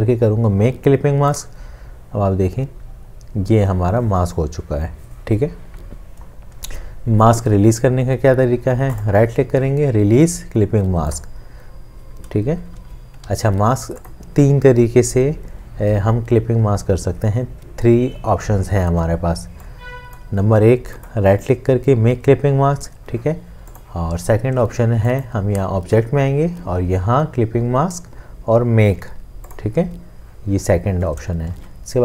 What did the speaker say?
करके करूँगा make clipping mask. अब आप देखें ये हमारा मास्क हो चुका है। ठीक है, मास्क रिलीज़ करने का क्या तरीका है, राइट क्लिक करेंगे, रिलीज़ क्लिपिंग मास्क। ठीक है, अच्छा मास्क 3 तरीके से हम क्लिपिंग मास्क कर सकते हैं। 3 ऑप्शंस हैं हमारे पास। नंबर 1 राइट क्लिक करके मेक क्लिपिंग मास्क। ठीक है, और सेकंड ऑप्शन है हम यहाँ ऑब्जेक्ट में आएंगे और यहाँ क्लिपिंग मास्क और मेक। ठीक है, ये सेकंड ऑप्शन है।